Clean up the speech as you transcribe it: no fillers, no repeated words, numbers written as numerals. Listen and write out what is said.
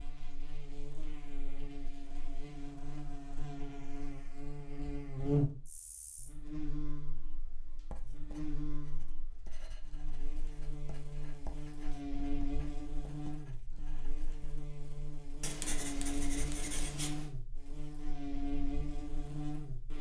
(no speech)